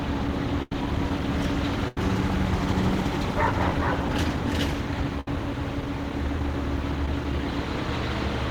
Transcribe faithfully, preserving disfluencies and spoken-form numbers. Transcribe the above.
(no speech)